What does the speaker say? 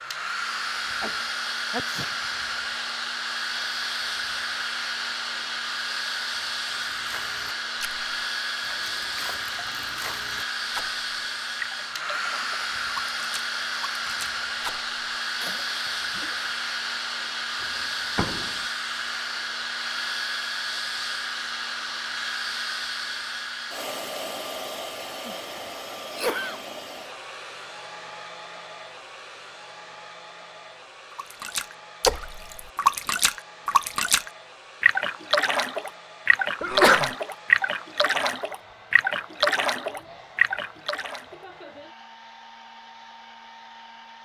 (no speech)